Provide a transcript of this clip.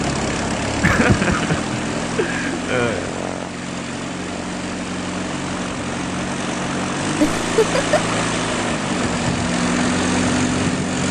(no speech)